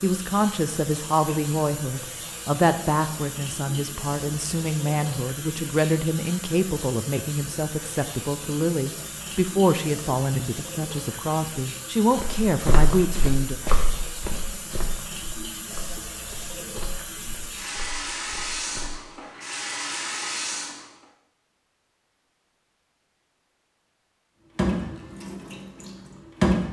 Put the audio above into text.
He was conscious of his hobbly boyhood, of that backwardness on his part in assuming manhood which had rendered him incapable of making himself acceptable to Lily before she had fallen into the clutches of Crosby. "She won't care for my boots, Reed."